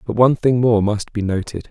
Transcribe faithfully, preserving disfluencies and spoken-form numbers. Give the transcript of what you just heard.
But one thing more must be noted.